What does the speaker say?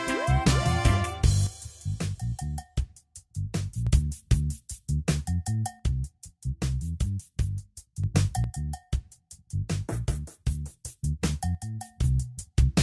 (no speech)